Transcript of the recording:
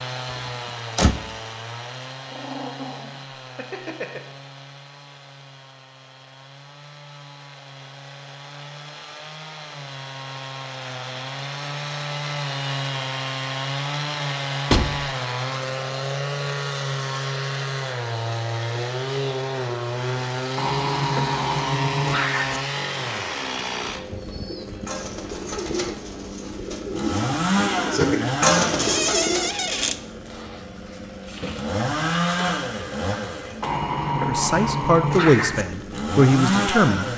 Precise part of the waistband where he was determined